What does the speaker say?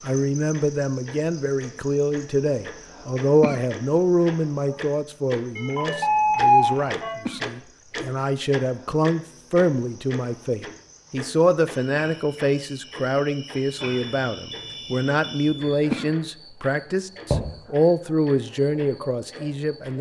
I remember them again very clearly today. Although I have no room in my thoughts for remorse, I was right, you see, and I should have clung firmly to my faith. He saw the fanatical faces crowding fiercely about him. Were not mutilations practiced all through his journey across Egypt and